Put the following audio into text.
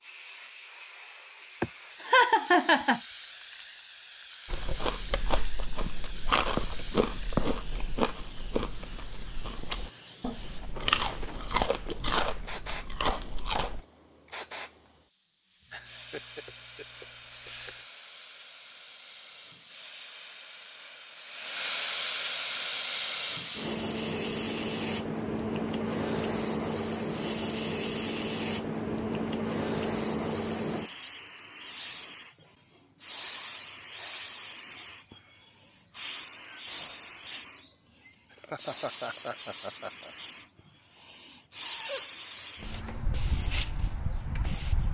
(no speech)